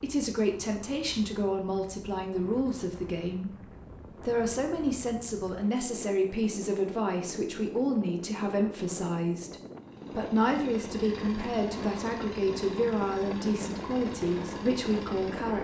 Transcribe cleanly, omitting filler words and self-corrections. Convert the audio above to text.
It is a great temptation to go on multiplying the rules of the game. There are so many sensible and necessary pieces of advice which we all need to have emphasized, but neither is to be compared to that aggregated virile and decent qualities which we call character.